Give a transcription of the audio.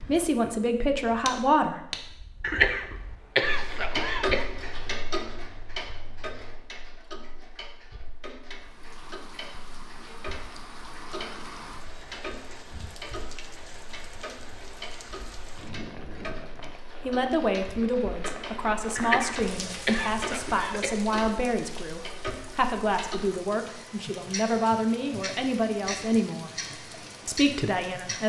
Missy wants a big pitcher of hot water. He led the way through the woods, across a small stream, and past a spot where some wild berries grew. Half a glass will do the work, and she will never bother me or anybody else anymore. Speak to Diana.